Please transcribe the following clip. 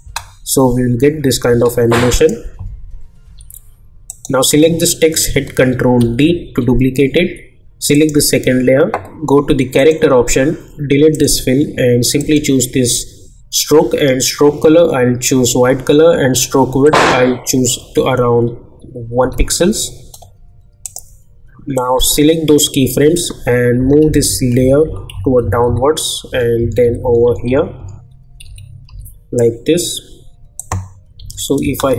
So we will get this kind of animation. Now select this text, hit Ctrl D to duplicate it. Select the second layer, go to the character option, delete this fill and simply choose this stroke and stroke color. I'll choose white color and stroke width I'll choose to around 1 pixels. Now select those keyframes and move this layer toward downwards and then over here like this. So if I